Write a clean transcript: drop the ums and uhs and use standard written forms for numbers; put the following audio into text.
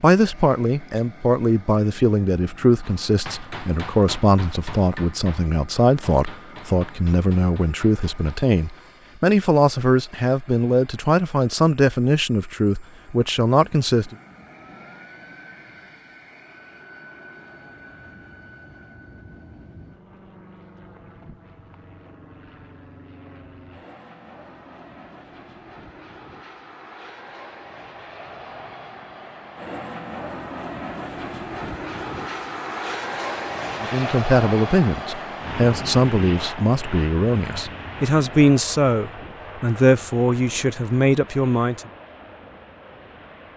By this partly, and partly by the feeling that if truth consists in a correspondence of thought with something outside thought, thought can never know when truth has been attained, many philosophers have been led to try to find some definition of truth which shall not consist incompatible opinions. Hence, some beliefs must be erroneous. It has been so, and therefore you should have made up your mind